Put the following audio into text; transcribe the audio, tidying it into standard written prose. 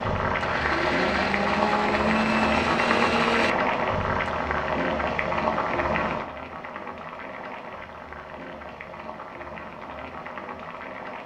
(no speech)